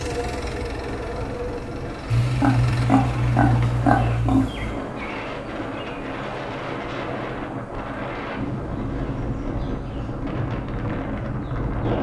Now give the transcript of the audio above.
(no speech)